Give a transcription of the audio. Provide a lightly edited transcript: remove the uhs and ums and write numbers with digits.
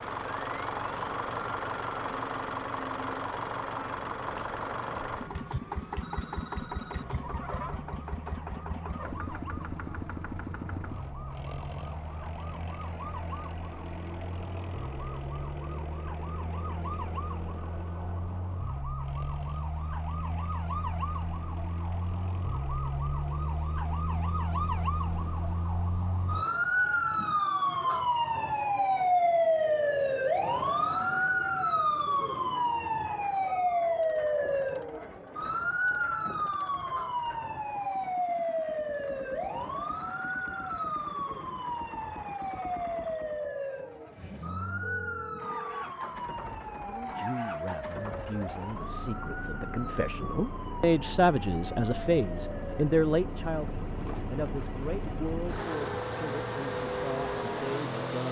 Using the secrets of the confessional. Age savages as a phase in their late childhood, and of this great world order to which we saw a phase